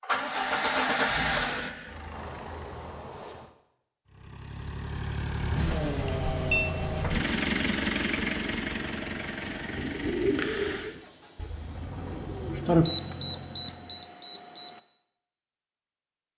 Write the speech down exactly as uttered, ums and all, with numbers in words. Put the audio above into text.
Start.